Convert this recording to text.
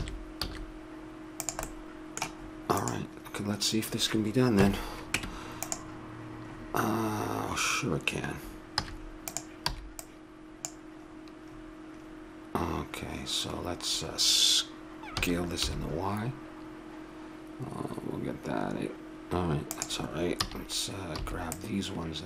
Alright, okay, let's see if this can be done then. Sure it can. Okay, so let's scale this in the Y. We'll get that. Alright, that's alright. Let's grab these ones